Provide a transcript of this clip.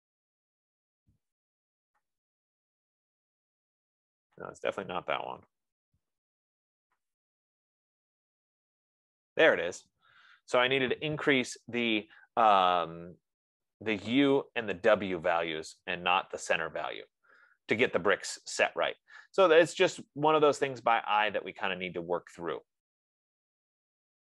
No, it's definitely not that one. There it is. So I needed to increase the U and the W values and not the center value to get the bricks set right. So it's just one of those things by eye that we kind of need to work through.